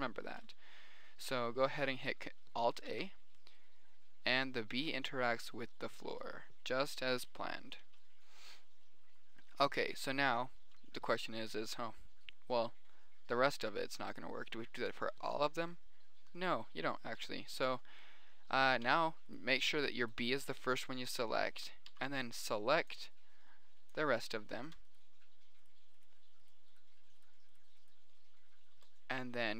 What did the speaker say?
Remember that. So go ahead and hit Alt-A, and the B interacts with the floor, just as planned. Okay, so now the question is well, the rest of it's not going to work. Do we do that for all of them? No, you don't actually. So now make sure that your B is the first one you select, and then select the rest of them, and then